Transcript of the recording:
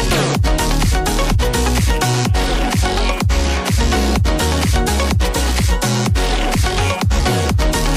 (no speech)